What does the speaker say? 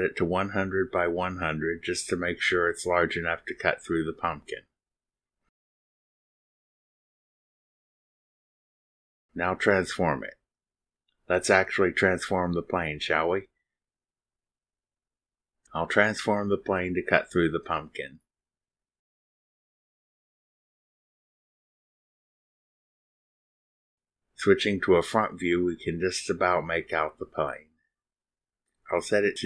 it to 100 by 100 just to make sure it's large enough to cut through the pumpkin. Now transform it. Let's actually transform the plane, shall we? I'll transform the plane to cut through the pumpkin. Switching to a front view, we can just about make out the plane. I'll set it to